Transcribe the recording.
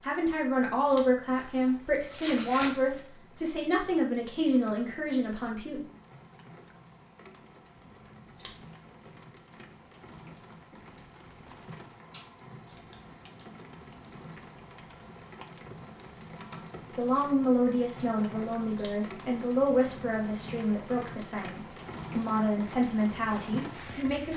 Haven't I run all over Clapham, Brixton, and Wandsworth, to say nothing of an occasional incursion upon Putin? The long, melodious note of a lonely bird, and the low whisper of the stream that broke the silence, a modern sentimentality, you make a